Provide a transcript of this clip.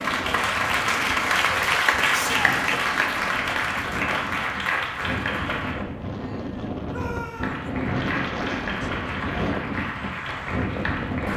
(no speech)